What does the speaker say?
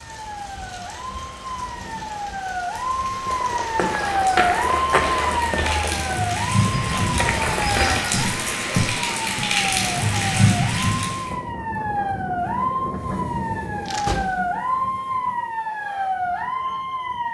(no speech)